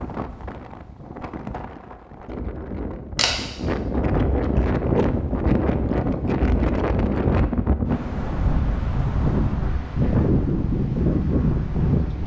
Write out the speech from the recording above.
(no speech)